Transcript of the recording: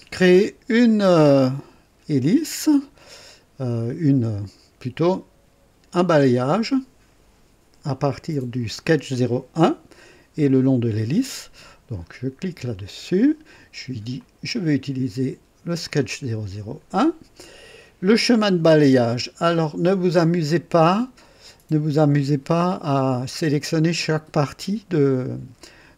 créer une hélice, plutôt un balayage à partir du sketch 01 et le long de l'hélice. Donc je clique là-dessus, je lui dis je vais utiliser le sketch 001. Le chemin de balayage, alors ne vous amusez pas à sélectionner chaque partie